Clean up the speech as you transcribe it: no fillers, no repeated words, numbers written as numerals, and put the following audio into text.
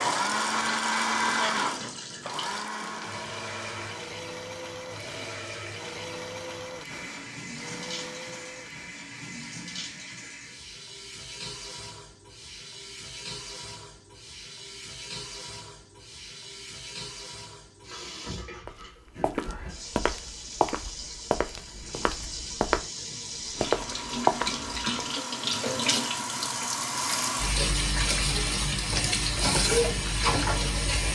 (no speech)